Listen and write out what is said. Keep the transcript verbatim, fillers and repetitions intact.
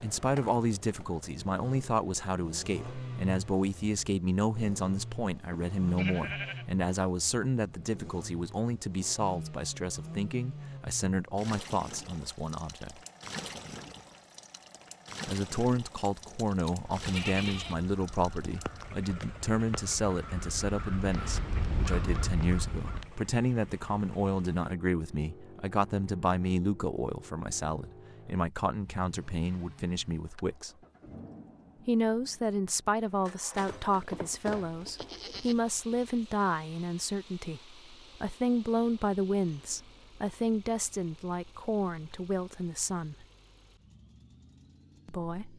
In spite of all these difficulties, my only thought was how to escape, and as Boethius gave me no hint on this point, I read him no more, and as I was certain that the difficulty was only to be solved by stress of thinking, I centered all my thoughts on this one object. As a torrent called Corno often damaged my little property, I determined to sell it and to set up in Venice, which I did ten years ago. Pretending that the common oil did not agree with me, I got them to buy me Lucca oil for my salad, and my cotton counterpane would finish me with wicks. He knows that in spite of all the stout talk of his fellows, he must live and die in uncertainty, a thing blown by the winds, a thing destined like corn to wilt in the sun. Boy?